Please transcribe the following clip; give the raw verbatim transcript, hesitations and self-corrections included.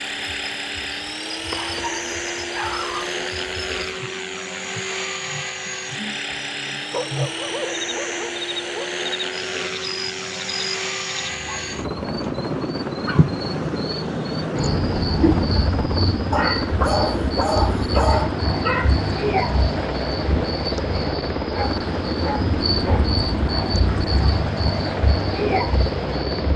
(no speech)